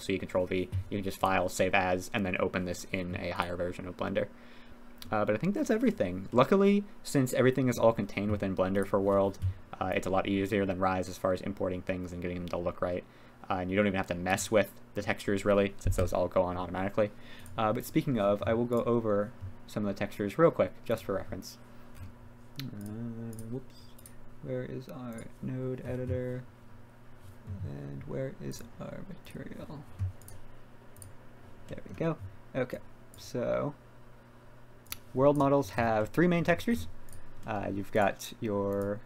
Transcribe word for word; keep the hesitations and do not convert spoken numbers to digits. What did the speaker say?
So you control V, you can just file, save as, and then open this in a higher version of Blender. Uh, but I think that's everything. Luckily, since everything is all contained within Blender for World, uh, it's a lot easier than Rise as far as importing things and getting them to look right. Uh, and you don't even have to mess with the textures really, since those all go on automatically. Uh, but speaking of, I will go over some of the textures real quick, just for reference. Uh, whoops. Where is our node editor? And where is our material? There we go. Okay, so world models have three main textures. Uh, you've got your